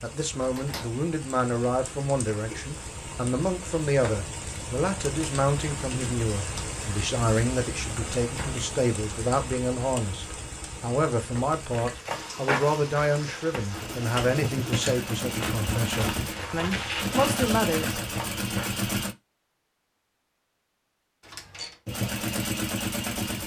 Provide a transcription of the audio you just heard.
At this moment the wounded man arrived from one direction, and the monk from the other, the latter dismounting from his mule, and desiring that it should be taken to the stables without being unharnessed. However, for my part, I would rather die unshriven than have anything to say to such a confessor. Foster mothers.